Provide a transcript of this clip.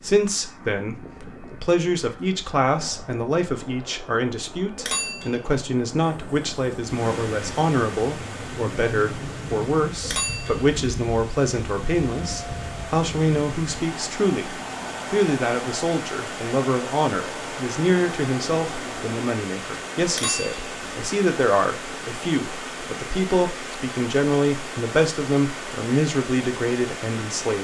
Since, then, the pleasures of each class and the life of each are in dispute, and the question is not which life is more or less honorable, or better or worse, but which is the more pleasant or painless, how shall we know who speaks truly? Clearly that of the soldier and lover of honor, who is nearer to himself than the moneymaker. Yes, he said, I see that there are a few, but the people, speaking generally, and the best of them, are miserably degraded and enslaved.